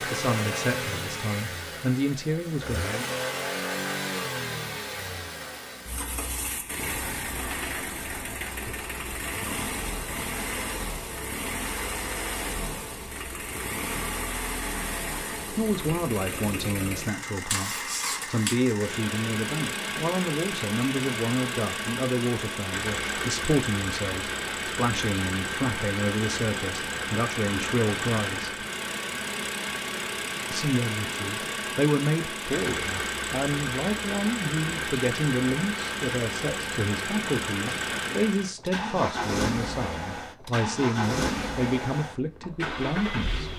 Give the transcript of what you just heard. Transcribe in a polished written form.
The sun had set by this time, and the interior was ready. Nor was wildlife wanting in this natural park. Some deer were feeding near the bank, while on the water numbers of wild duck and other waterfowl were disporting themselves, splashing and flapping over the surface and uttering shrill cries. Similarly, they were made forward, and like one who, forgetting the limits that are set to his faculties, gazes steadfastly on the sun, by seeing this they become afflicted with blindness.